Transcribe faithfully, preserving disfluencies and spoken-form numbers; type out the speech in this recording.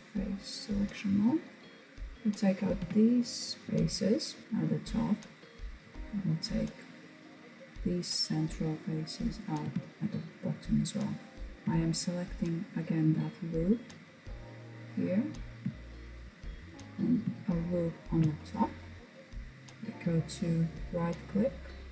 face selection all. We'll take out these faces at the top, and we'll take these central faces out at the bottom as well. I am selecting again that loop here and a loop on the top. We go to right click